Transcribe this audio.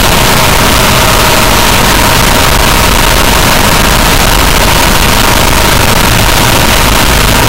(no speech)